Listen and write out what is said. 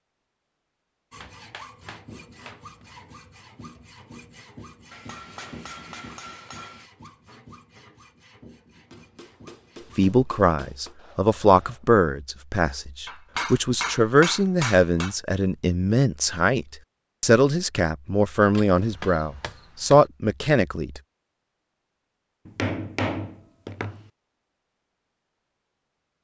Feeble cries of a flock of birds of passage, which was traversing the heavens at an immense height, settled his cap more firmly on his brow, sought mechanically to